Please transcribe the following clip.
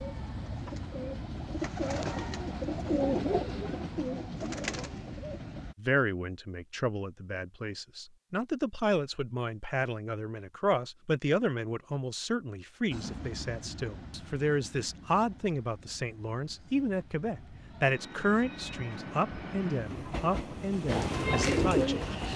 Very win to make trouble at the bad places. Not that the pilots would mind paddling other men across, but the other men would almost certainly freeze if they sat still. For there is this odd thing about the St. Lawrence, even at Quebec, that its current streams up and down, as the tide changes.